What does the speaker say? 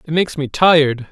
It makes me tired.